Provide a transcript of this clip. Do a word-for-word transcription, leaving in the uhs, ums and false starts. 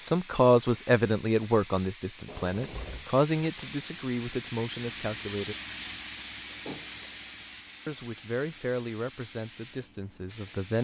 Some cause was evidently at work on this distant planet, causing it to disagree with its motion as calculated, which very fairly represent the distances of the then